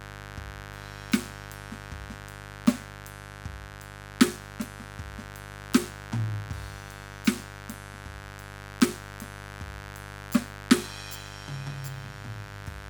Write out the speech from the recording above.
(no speech)